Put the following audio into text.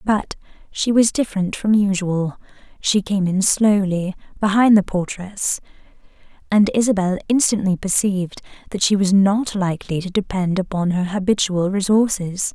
But she was different from usual. She came in slowly, behind the portress, and Isabel instantly perceived that she was not likely to depend upon her habitual resources.